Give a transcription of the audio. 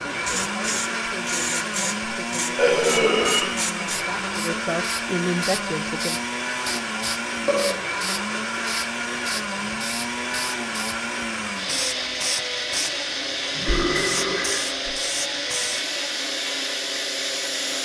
Request in invective.